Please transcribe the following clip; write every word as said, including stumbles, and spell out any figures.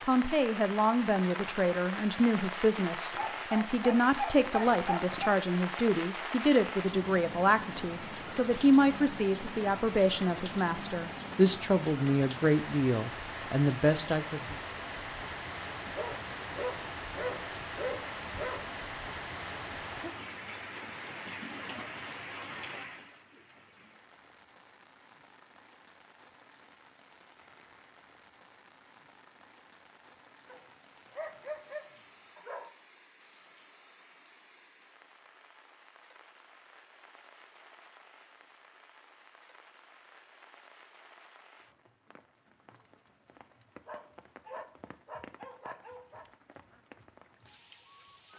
Pompey had long been with the traitor and knew his business, and if he did not take delight in discharging his duty, he did it with a degree of alacrity, so that he might receive the approbation of his master. This troubled me a great deal, and the best I could